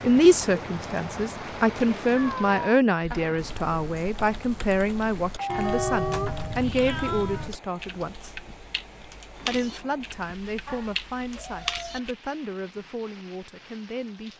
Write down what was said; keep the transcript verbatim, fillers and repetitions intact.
In these circumstances, I confirmed my own idea as to our way by comparing my watch and the sun, and gave the order to start at once. But in flood time they form a fine sight, and the thunder of the falling water can then be